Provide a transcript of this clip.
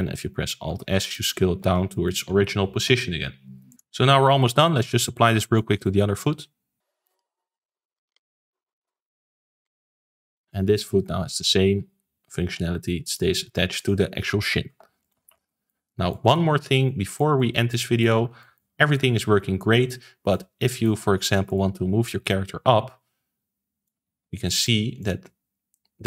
And if you press Alt-S, you scale it down to its original position again. So now we're almost done. Let's just apply this real quick to the other foot. And this foot now has the same functionality. It stays attached to the actual shin. Now, one more thing before we end this video. Everything is working great, but if you, for example, want to move your character up, you can see that